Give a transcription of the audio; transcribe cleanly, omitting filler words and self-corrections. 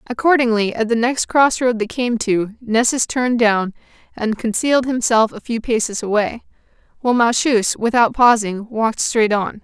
Accordingly, at the next crossroad they came to, Nessus turned down and concealed himself a few paces away, while Malchus, without pausing, walked straight on.